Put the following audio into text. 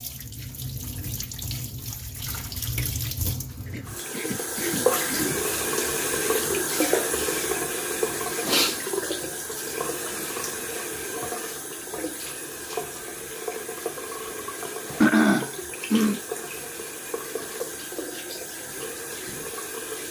(no speech)